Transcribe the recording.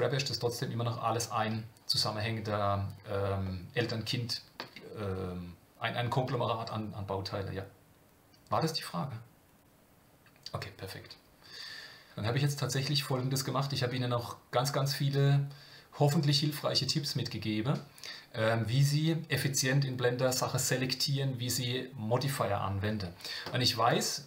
ist das trotzdem immer noch alles ein zusammenhängender Eltern-Kind, ein Konglomerat an Bauteile. Ja. War das die Frage? Okay, perfekt. Dann habe ich jetzt tatsächlich Folgendes gemacht. Ich habe Ihnen auch ganz, ganz viele hoffentlich hilfreiche Tipps mitgegeben, wie Sie effizient in Blender Sachen selektieren, wie Sie Modifier anwenden. Und ich weiß,